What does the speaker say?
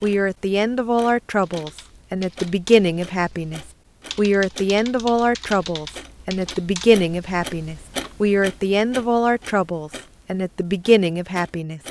We are at the end of all our troubles, and at the beginning of happiness. We are at the end of all our troubles, and at the beginning of happiness. We are at the end of all our troubles, and at the beginning of happiness.